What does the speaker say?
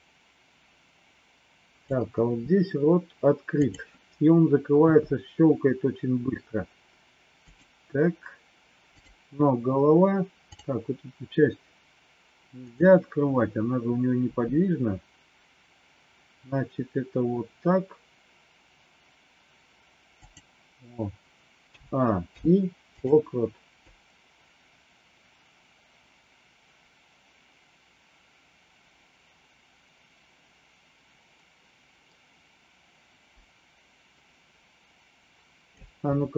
Так, а вот здесь рот открыт. И он закрывается, щелкает очень быстро. Так. Но голова... Так, вот эту часть нельзя открывать. Она же у него неподвижна. Значит, это вот так. Вот. И локрот. Ну-ка.